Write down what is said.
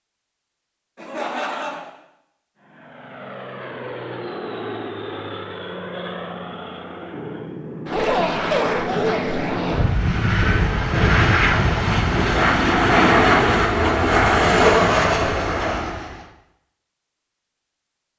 (no speech)